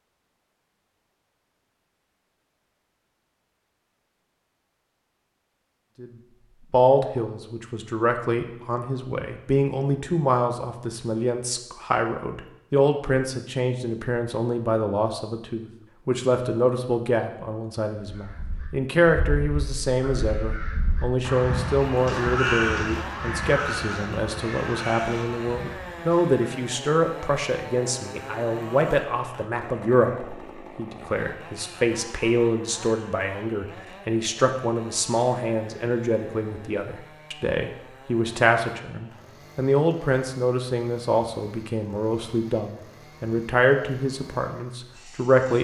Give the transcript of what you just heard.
Did Bald Hills, which was directly on his way, being only 2 miles off the Smolensk high road. The old prince had changed in appearance only by the loss of a tooth, which left a noticeable gap on one side of his mouth. In character he was the same as ever, only showing still more irritability and skepticism as to what was happening in the world. "Know that if you stir up Prussia against me, I'll wipe it off the map of Europe," he declared, his face pale and distorted by anger, and he struck one of his small hands energetically with the other. Today he was taciturn, and the old prince, noticing this also, became morosely dumb, and retired to his apartments directly